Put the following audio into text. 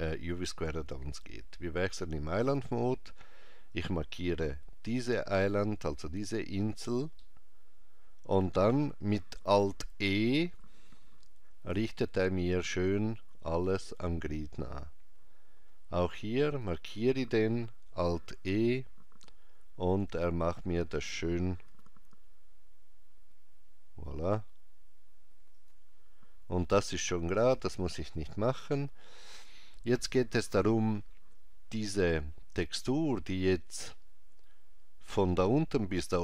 UV Squared Downs geht. Wir wechseln im Island Mode. Ich markiere diese Island, also diese Insel, und dann mit Alt E richtet er mir schön alles am Grid nach. Auch hier markiere ich den Alt E und er macht mir das schön. Voilà. Und das ist schon gerade, das muss ich nicht machen. Jetzt geht es darum, diese Textur, die jetzt von da unten bis da